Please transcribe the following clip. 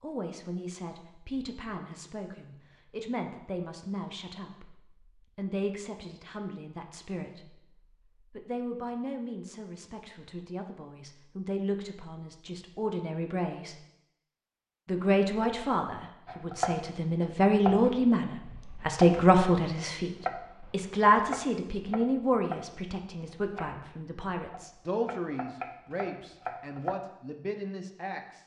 Always when he said, "Peter Pan has spoken," it meant that they must now shut up, and they accepted it humbly in that spirit. But they were by no means so respectful to the other boys, whom they looked upon as just ordinary braves. "The Great White Father," he would say to them in a very lordly manner, as they groveled at his feet, "is glad to see the Piccaninny warriors protecting his wigwam from the pirates." Adulteries, rapes, and what libidinous acts